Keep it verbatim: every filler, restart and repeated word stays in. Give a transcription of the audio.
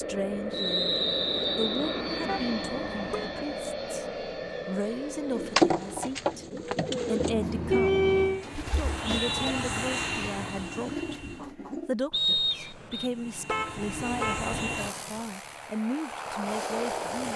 Strange lady, the woman had been talking to the priests, rose and offered them a seat. An aide de camp picked up and returned the coffee I had dropped. The doctors became respectfully silent as we passed by, and moved to make way for me.